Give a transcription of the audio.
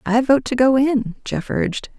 "I vote to go in," Jeff urged.